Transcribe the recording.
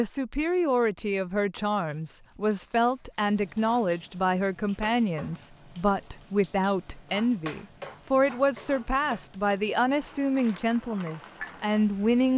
The superiority of her charms was felt and acknowledged by her companions, but without envy, for it was surpassed by the unassuming gentleness and winning